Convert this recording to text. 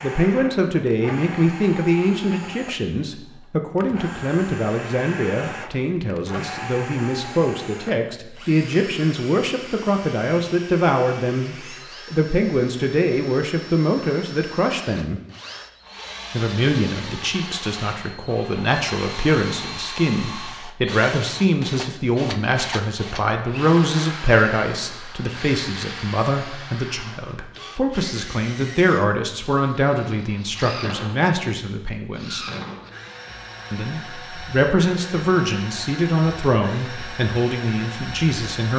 The penguins of today make me think of the ancient Egyptians. According to Clement of Alexandria, Taine tells us, though he misquotes the text, the Egyptians worshipped the crocodiles that devoured them. The penguins today worship the motors that crush them. The vermilion of the cheeks does not recall the natural appearance of the skin. It rather seems as if the old master has applied the roses of paradise to the faces of the mother and the child. Porpoises claim that their artists were undoubtedly the instructors and masters of the penguins. London represents the Virgin seated on a throne and holding the infant Jesus in her